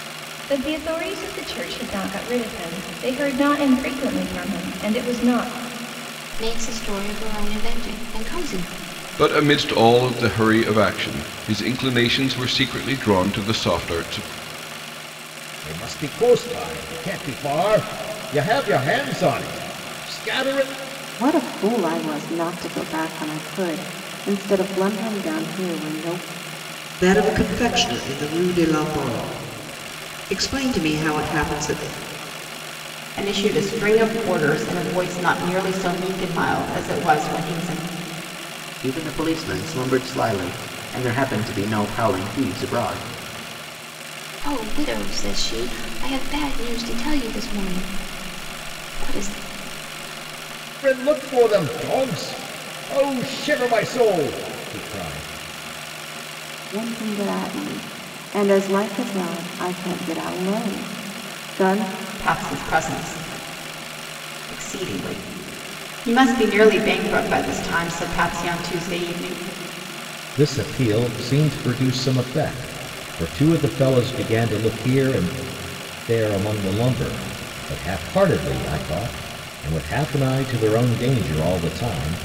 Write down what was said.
But the authorities of the church had not got rid of him. They heard not infrequently from him, and it was not. Makes a story of her own inventing, and cozy. But amidst all of the hurry of action, his inclinations were secretly drawn to the soft arts. It must be close by. It can't be far. You have your hands on it. Scatter it. What a fool I was not to go back when I could, instead of blundering down here when no... That of a confectioner in the Rue de l'Albor. Explain to me how it happens that... And issued a string of orders in a voice not nearly so meek and mild as it was when he was in... Even the policemen slumbered slyly, and there happened to be no prowling thieves abroad. Oh, widow, says she, I have bad news to tell you this morning. What is it? Fred, look for them, dogs! Oh, shiver my soul! He cried. One can get at me, and as like as not, I can't get out alone. Son? Topsy's presence. Exceedingly. He must be nearly bankrupt by this time, said Patsy on Tuesday evening. This appeal seemed to produce some effect, for two of the fellows began to look here and there among the lumber, but half-heartedly, I thought, and with half an eye to their own danger all the time,